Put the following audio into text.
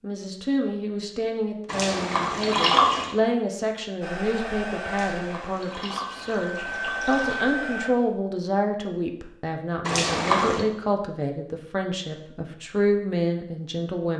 Mrs. Toomey, who was standing at the table, laying a section of the newspaper pattern upon a piece of serge, felt an uncontrollable desire to weep. I have not more deliberately cultivated the friendship of true men and gentle women